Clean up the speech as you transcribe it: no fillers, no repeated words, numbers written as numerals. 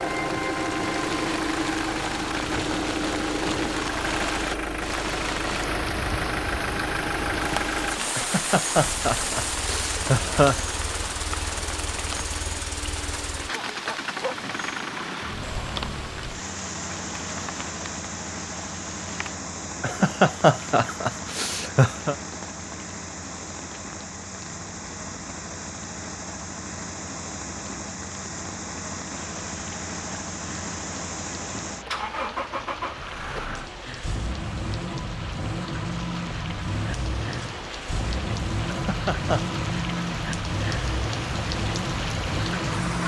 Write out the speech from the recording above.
(no speech)